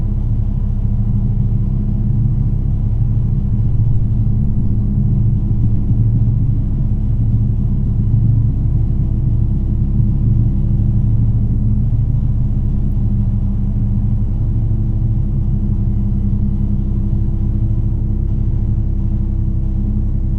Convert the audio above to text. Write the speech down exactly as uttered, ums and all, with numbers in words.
(no speech)